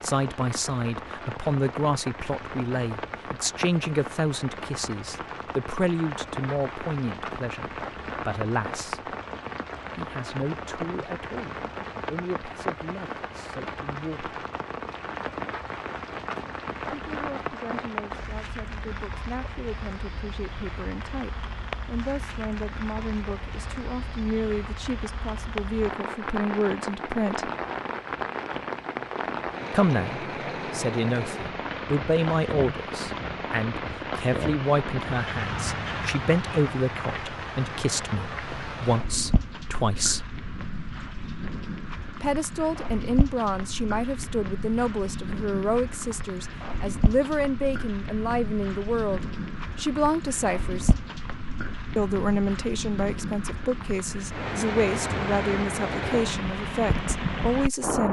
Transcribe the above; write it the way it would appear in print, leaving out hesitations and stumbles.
Side by side, upon the grassy plot we lay, exchanging 1,000 kisses, the prelude to more poignant pleasure. But alas, he has no tool at all, only a piece of leather soaked in water. People who have begun to notice the outside of their books naturally come to appreciate paper and type, and thus learn that the modern book is too often merely the cheapest possible vehicle for putting words into print. "Come now," said Oenanthe, "obey my orders," and, carefully wiping her hands, she bent over the cot and kissed me, once, twice. Pedestaled and in bronze, she might have stood with the noblest of her heroic sisters, as liver and bacon enlivening the world. She belonged to ciphers. The ornamentation by expensive bookcases is a waste, or rather a misapplication, of effects, always a sin.